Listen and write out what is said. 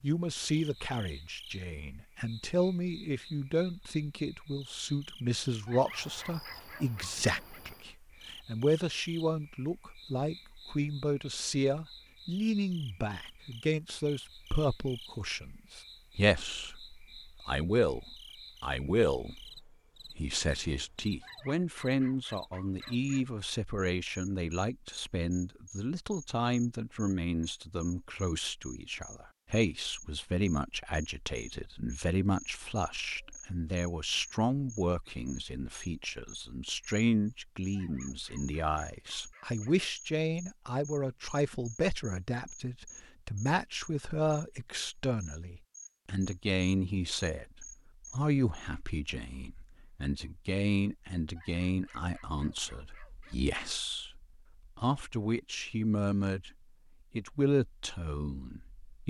You must see the carriage, Jane, and tell me if you don't think it will suit Mrs. Rochester exactly, and whether she won't look like Queen Boadicea leaning back against those purple cushions." "Yes, I will, he set his teeth. When friends are on the eve of separation, they like to spend the little time that remains to them close to each other. Hayes was very much agitated and very much flushed, and there were strong workings in the features and strange gleams in the eyes. "I wish, Jane, I were a trifle better adapted to match with her externally." And again he said, "Are you happy, Jane?" And again I answered, "Yes." After which he murmured, "It will atone.